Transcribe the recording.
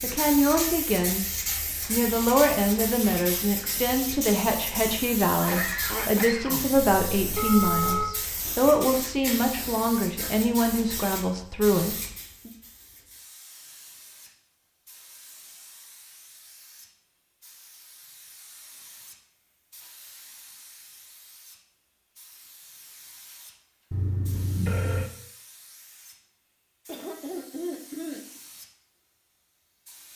The canyon begins near the lower end of the meadows and extends to the Hetch Hetchy Valley, a distance of about 18 miles, though it will seem much longer to anyone who scrambles through it.